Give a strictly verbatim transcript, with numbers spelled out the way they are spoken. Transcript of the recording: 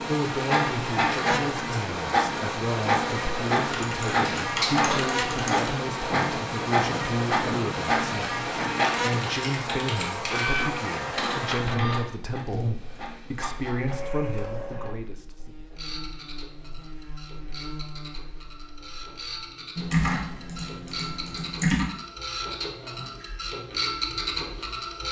Urbanity favors kindness as well as displays integrity. He cares to the utmost end of the worshipful Eliavenza, and James Bayham in particular, a gentleman of the temple, experienced from him the greatest sympathy.